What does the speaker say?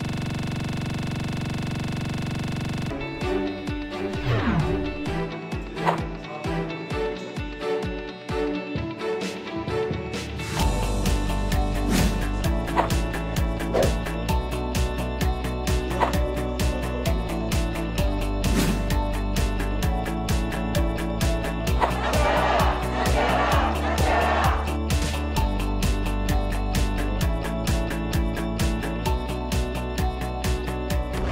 (no speech)